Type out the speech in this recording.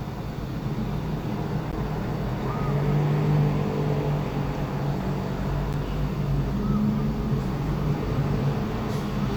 (no speech)